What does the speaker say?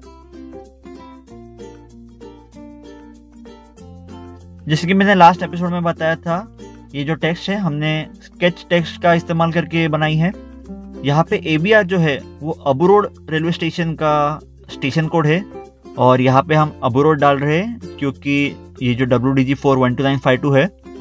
जैसे कि मैंने लास्ट एपिसोड में बताया था, ये जो टेक्स्ट है हमने स्केच टेक्स्ट का इस्तेमाल करके बनाई है। यहाँ पे ABR जो है वो अबू रोड रेलवे स्टेशन का स्टेशन कोड है और यहाँ पे हम अबू रोड डाल रहे हैं क्योंकि ये जो WDG 412952 है